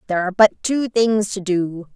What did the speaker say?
There are but 2 things to do.